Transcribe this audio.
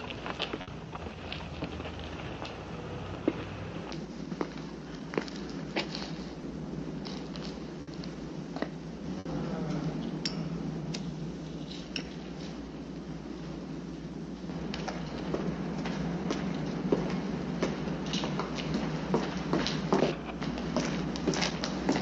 (no speech)